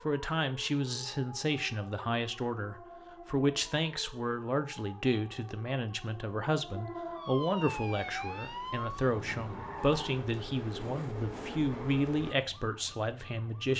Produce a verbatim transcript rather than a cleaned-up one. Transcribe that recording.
For a time, she was a sensation of the highest order, for which thanks were largely due to the management of her husband, a wonderful lecturer and a thorough showman, boasting that he was one of the few really expert sleight-of-hand magicians